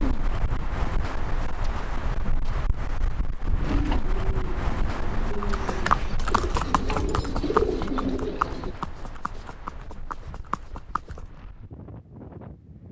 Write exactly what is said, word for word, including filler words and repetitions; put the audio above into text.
(no speech)